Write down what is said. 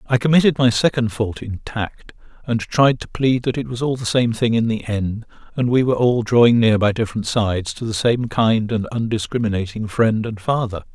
I committed my second fault in tact, and tried to plead that it was all the same thing in the end, and we were all drawing near by different sides to the same kind and undiscriminating friend and father.